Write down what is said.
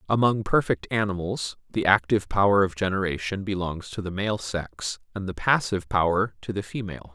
Among perfect animals, the active power of generation belongs to the male sex, and the passive power to the female.